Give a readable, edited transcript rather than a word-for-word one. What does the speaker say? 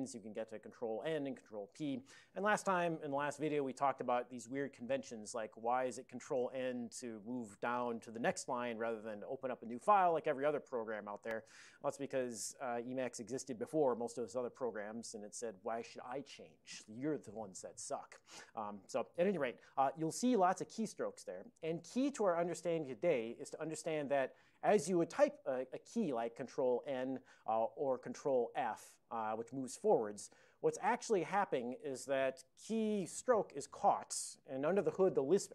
You can get to control N and control P. And last time, in the last video, we talked about these weird conventions, like why is it control N to move down to the next line rather than open up a new file like every other program out there? Well, that's because Emacs existed before most of those other programs, and it said, why should I change? You're the ones that suck. So at any rate, you'll see lots of keystrokes there. And key to our understanding today is to understand that as you would type a key like control N or control F, which moves forwards, what's actually happening is that key stroke is caught, and under the hood the Lisp